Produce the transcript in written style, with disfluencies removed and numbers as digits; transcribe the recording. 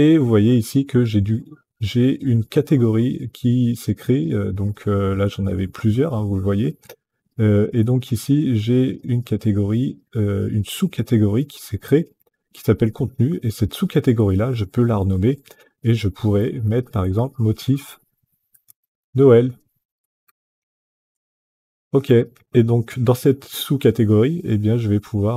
Et vous voyez ici que j'ai une catégorie qui s'est créée, donc là j'en avais plusieurs, hein, vous le voyez. Et donc ici j'ai une catégorie, une sous-catégorie qui s'est créée, qui s'appelle contenu, et cette sous-catégorie là, je peux la renommer, et je pourrais mettre par exemple motif Noël. Ok, et donc dans cette sous-catégorie, eh bien je vais pouvoir